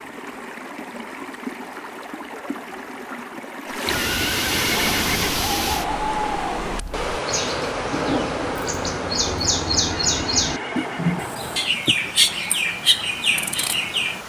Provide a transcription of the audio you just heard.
(no speech)